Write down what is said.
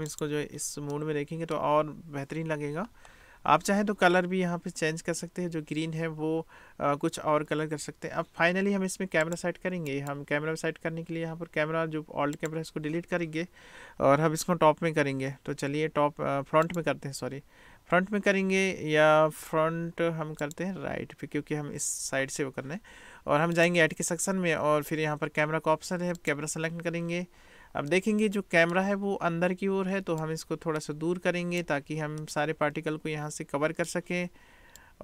इसको जो है इस मोड में देखेंगे तो और बेहतरीन लगेगा। आप चाहें तो कलर भी यहाँ पे चेंज कर सकते हैं, जो ग्रीन है वो कुछ और कलर कर सकते हैं। अब फाइनली हम इसमें कैमरा सेट करेंगे। हम कैमरा सेट करने के लिए यहाँ पर कैमरा जो ऑल्ट कैमरा है इसको डिलीट करेंगे और हम इसको टॉप में करेंगे। तो चलिए टॉप फ्रंट में करते हैं, सॉरी फ्रंट में करेंगे या फ्रंट हम करते हैं राइट पे, क्योंकि हम इस साइड से वो करना है। और हम जाएंगे ऐड के सेक्शन में और फिर यहाँ पर कैमरा का ऑप्शन है, कैमरा सेलेक्ट करेंगे। अब देखेंगे जो कैमरा है वो अंदर की ओर है, तो हम इसको थोड़ा सा दूर करेंगे ताकि हम सारे पार्टिकल को यहाँ से कवर कर सकें।